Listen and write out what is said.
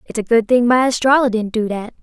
It's a good thing my Estrella didn't do that.